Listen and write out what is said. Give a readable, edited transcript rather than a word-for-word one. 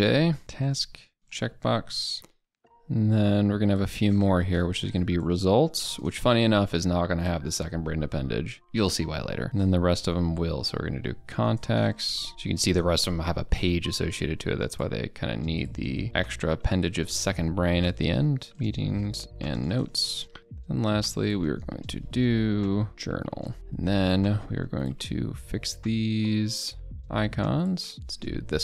Okay, task checkbox. And then we're gonna have a few more here, which is gonna be results, which funny enough is not gonna have the second brain appendage. You'll see why later. And then the rest of them will. So we're gonna do contacts. So you can see the rest of them have a page associated to it. That's why they kind of need the extra appendage of second brain at the end. Meetings and notes. And lastly, we are going to do journal. And then we are going to fix these icons. Let's do this